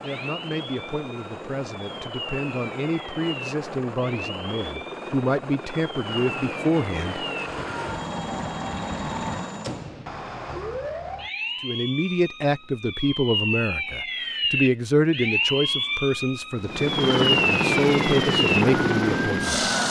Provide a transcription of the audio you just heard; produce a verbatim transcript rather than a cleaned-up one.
They have not made the appointment of the President to depend on any pre-existing bodies of men who might be tampered with beforehand to an immediate act of the people of America to be exerted in the choice of persons for the temporary and sole purpose of making the appointment.